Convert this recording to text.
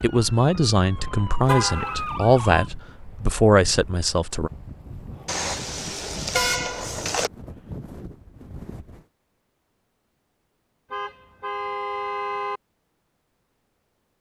It was my design to comprise in it all that before I set myself to write.